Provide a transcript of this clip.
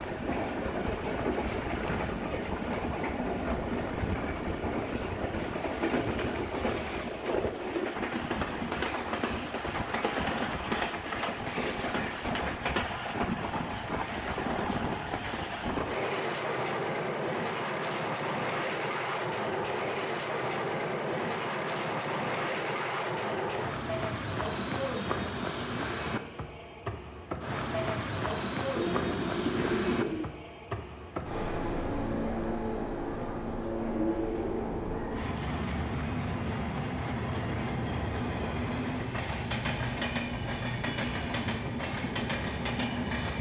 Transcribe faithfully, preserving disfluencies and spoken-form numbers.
(no speech)